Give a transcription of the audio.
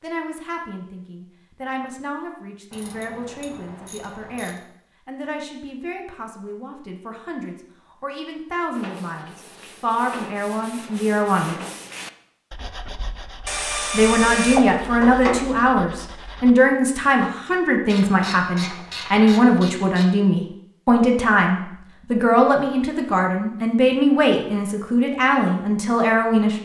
Then I was happy in thinking that I must now have reached the invariable trade winds of the upper air, and that I should be very possibly wafted for hundreds or even thousands of miles, far from Erewhon and the Erewhonians. They were not due yet for another 2 hours, and during this time 100 things might happen, any one of which would undo me. Appointed time. The girl let me into the garden and bade me wait in a secluded alley until Arowhena should